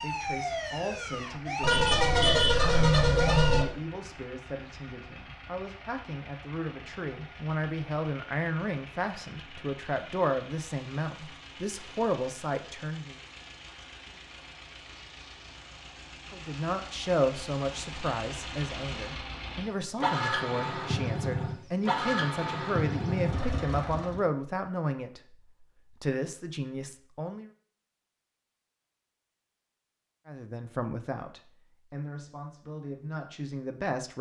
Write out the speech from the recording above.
They traced all sin to the evil spirits that attended him. I was hacking at the root of a tree when I beheld an iron ring fastened to a trap door of this same metal. This horrible sight turned me. I did not show so much surprise as anger. "I never saw them before," she answered, "and you came in such a hurry that you may have picked them up on the road without knowing it." To this the genius only rather than from without, and the responsibility of not choosing the best